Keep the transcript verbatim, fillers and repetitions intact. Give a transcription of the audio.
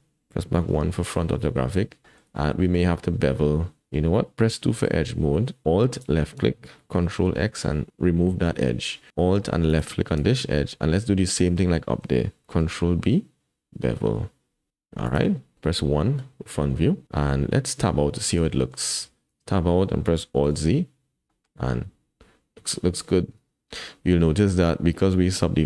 press back one for front orthographic. And we may have to bevel. You know what? Press two for edge mode. Alt left click, Control X and remove that edge. Alt and left click on this edge. And let's do the same thing like up there. Control B, bevel. All right. Press one, front view. And let's tab out to see how it looks. Tab out and press Alt Z. And looks, looks good. You'll notice that because we subdivided